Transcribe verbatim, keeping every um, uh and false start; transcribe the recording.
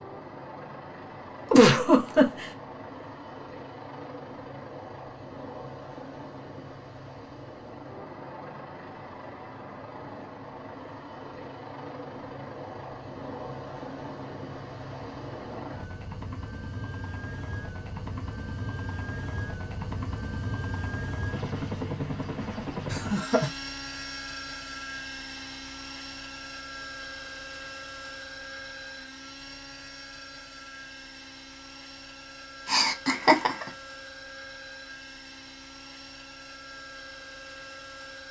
(no speech)